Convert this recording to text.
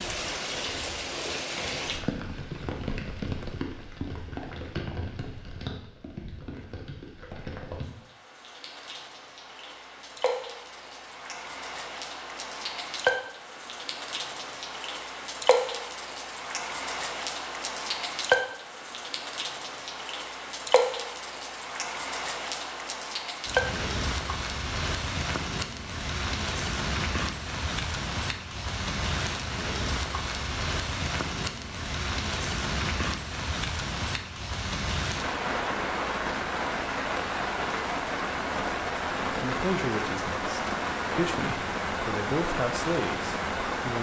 In the closure of these nets, fishermen, for they both have slaves,